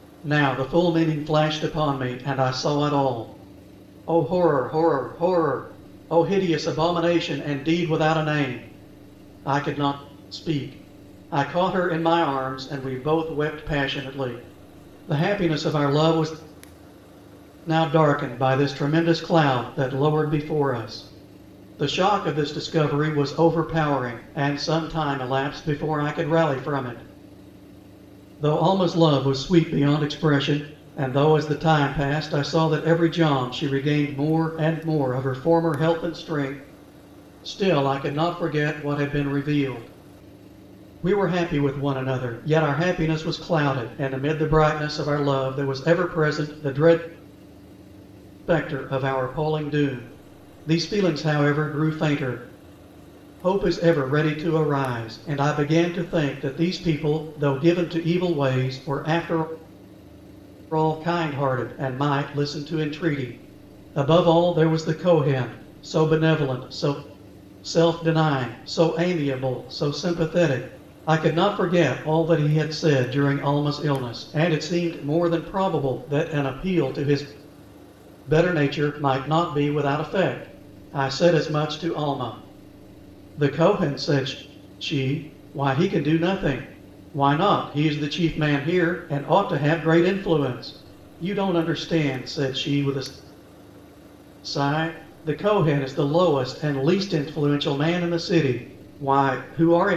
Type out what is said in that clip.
Now the full meaning flashed upon me, and I saw it all. O horror, horror, horror! O hideous abomination and deed without a name! I could not speak. I caught her in my arms, and we both wept passionately. The happiness of our love was now darkened by this tremendous cloud that lowered before us. The shock of this discovery was overpowering, and some time elapsed before I could rally from it. Though Alma's love was sweet beyond expression, and though as the time passed I saw that every jom she regained more and more of her former health and strength, still I could not forget what had been revealed. We were happy with one another, yet our happiness was clouded, and amid the brightness of our love there was ever present the dread specter of our appalling doom. These feelings, however, grew fainter. Hope is ever ready to arise, and I began to think that these people, though given to evil ways, were after all kind-hearted and might listen to entreaty. Above all, there was the Kohen, so benevolent, so self-denying, so amiable, so sympathetic. I could not forget all that he had said during Alma's illness, and it seemed more than probable that an appeal to his better nature might not be without effect. I said as much to Alma. "The Kohen," said she, "why, he can do nothing." "Why not? He is the chief man here, and ought to have great influence." "You don't understand," said she with a sigh. "The Kohen is the lowest and least influential man in the city. Why, who are